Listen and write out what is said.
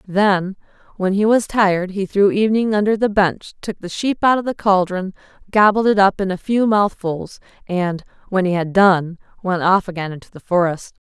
Then, when he was tired, he threw Evening under the bench, took the sheep out of the cauldron, gobbled it up in a few mouthfuls, and, when he had done, went off again into the forest.